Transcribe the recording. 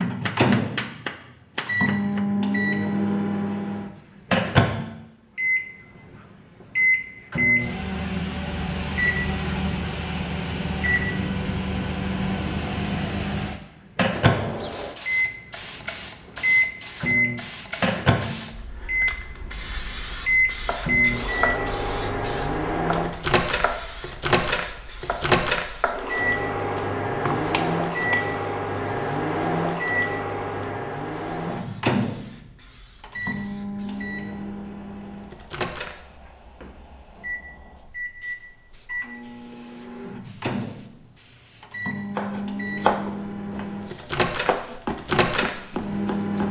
(no speech)